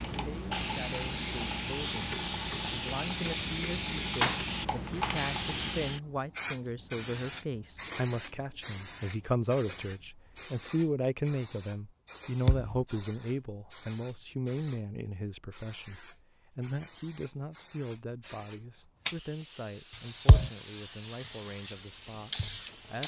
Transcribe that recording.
Okay, shadow closing. Blonde can appear secret, but he casts thin, white fingers over her face. I must catch him as he comes out of church, and see what I can make of him. You know that Hope is an able and most humane man in his profession, and that he does not steal dead bodies. Within sight, unfortunately within rifle range of the spot,